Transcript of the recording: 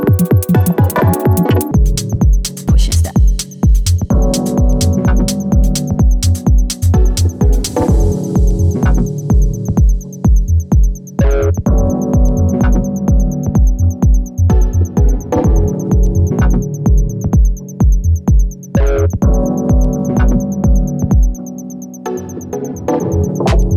(no speech)